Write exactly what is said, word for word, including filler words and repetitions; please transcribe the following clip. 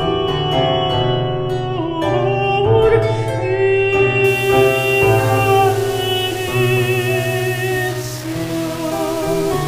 (no speech)